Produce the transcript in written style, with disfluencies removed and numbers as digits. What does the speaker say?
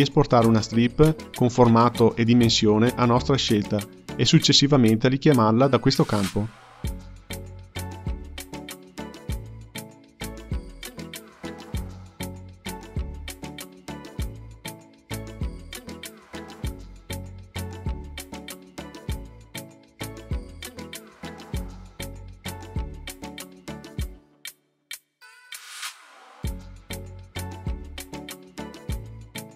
esportare una strip con formato e dimensione a nostra scelta e successivamente richiamarla da questo campo.